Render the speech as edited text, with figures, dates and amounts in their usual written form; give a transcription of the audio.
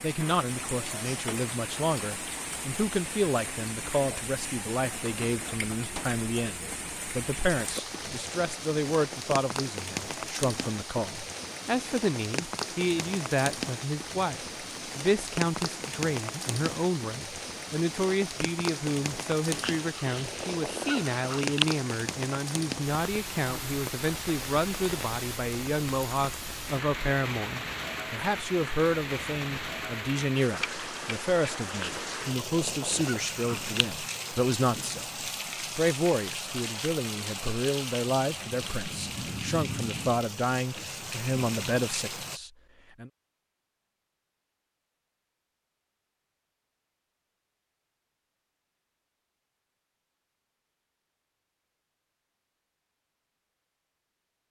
They cannot in the course of nature live much longer, and who can feel like them the call to rescue the life they gave from an untimely end? But the parents, distressed though they were at the thought of losing him, shrunk from the call. As for the name, he had used that of his wife, Viscountess Drade, in her own right, the notorious beauty of whom, so history recounts, he was senilely enamored, and on whose naughty account he was eventually run through the body by a young Mohawk of a paramour. Perhaps you have heard of the fame of Dejanira, the fairest of maidens, whom a host of suitors strove to win, but it was not so. Brave warriors, who willingly had perilled their lives for their prince, shrunk from the thought of dying for him on the bed of sickness.